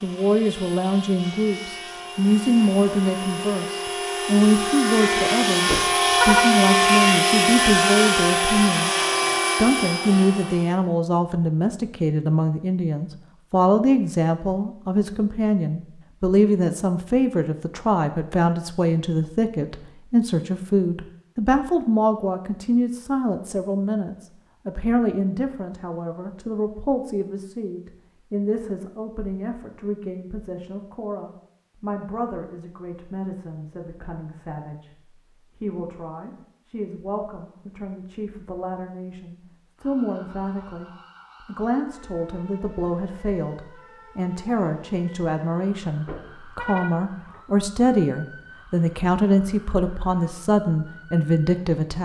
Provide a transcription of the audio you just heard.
The warriors were lounging in groups, musing more than they conversed, and only few words were uttered, speaking like men who deeply valued their opinions. Duncan, who knew that the animal was often domesticated among the Indians, followed the example of his companion, believing that some favorite of the tribe had found its way into the thicket in search of food. The baffled Magua continued silent several minutes, apparently indifferent, however, to the repulse he had received in this his opening effort to regain possession of Cora. "My brother is a great medicine," said the cunning savage. "He will try?" "She is welcome," returned the chief of the latter nation, still more emphatically. A glance told him that the blow had failed, and terror changed to admiration, calmer or steadier than the countenance he put upon this sudden and vindictive attack.